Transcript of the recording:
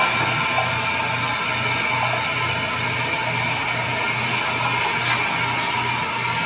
(no speech)